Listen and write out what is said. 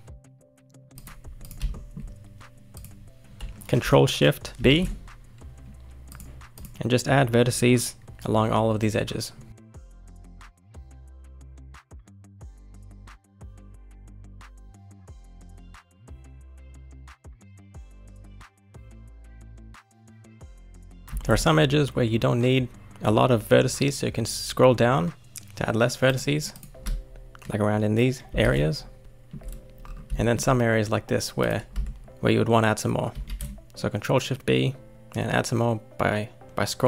Control-Shift-B, and just add vertices along all of these edges. There are some edges where you don't need a lot of vertices, so you can scroll down to add less vertices, like around in these areas. And then some areas like this where you would want to add some more. So Control-Shift-B and add some more by scrolling